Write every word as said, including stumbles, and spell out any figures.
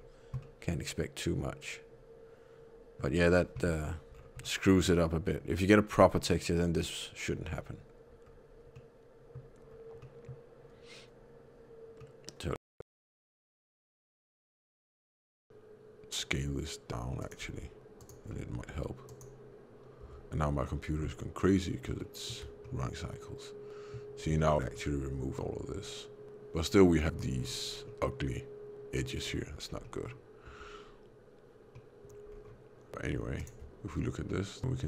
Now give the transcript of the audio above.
Can't expect too much. But yeah, that uh, screws it up a bit. If you get a proper texture, then this shouldn't happen. So scale this down actually, and it might help. And now my computer's gone crazy because it's running cycles. See, now I actually remove all of this. But still we have these ugly edges here. That's not good. But anyway, if we look at this, we can